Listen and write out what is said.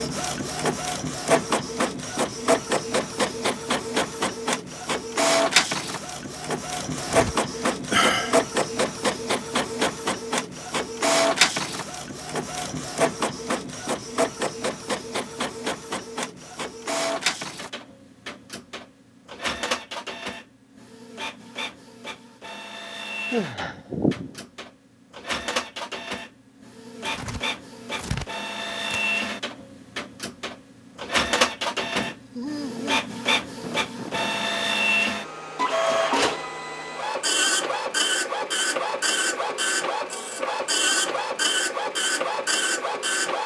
(no speech)